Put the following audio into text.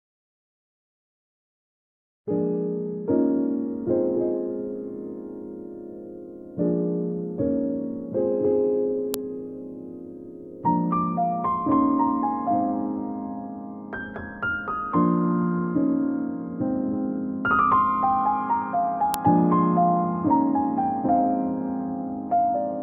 (no speech)